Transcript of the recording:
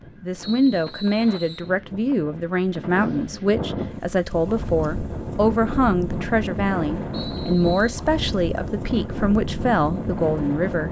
This window commanded a direct view of the range of mountains which, as I told before, overhung the Treasure Valley, and more especially of the peak from which fell the Golden River.